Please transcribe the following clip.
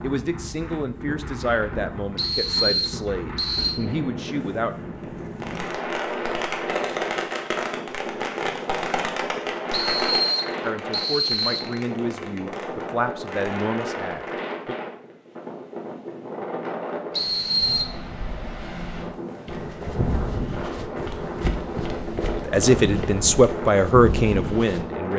It was Dick's single and fierce desire at that moment to catch sight of Slade, whom he would shoot without until fortune might bring into his view the flaps of that enormous hat. As if it had been swept by a hurricane of wind and